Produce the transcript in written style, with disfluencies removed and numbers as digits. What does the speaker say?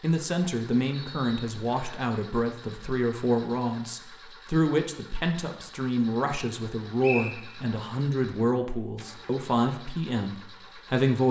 In the center, the main current has washed out a breadth of 3 or 4 rods, through which the pent-up stream rushes with a roar and 100 whirlpools. 05 p.m. Having voyaged